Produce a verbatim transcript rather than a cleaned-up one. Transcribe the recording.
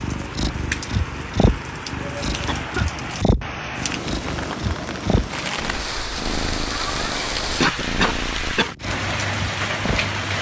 (no speech)